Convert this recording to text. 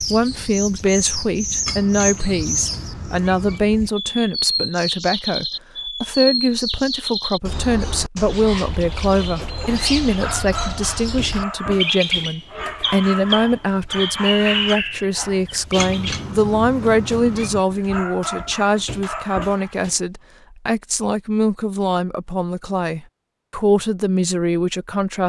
One field bears wheat and no peas, another beans or turnips but no tobacco. A third gives a plentiful crop of turnips but will not bear clover. In a few minutes they could distinguish him to be a gentleman, and in a moment afterwards Marianne rapturously exclaimed, "The lime gradually dissolving in water charged with carbonic acid acts like milk of lime upon the clay." Quartered the misery which a contrast